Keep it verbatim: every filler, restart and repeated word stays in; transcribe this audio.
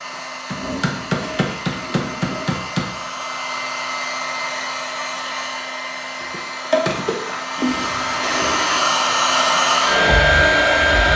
(no speech)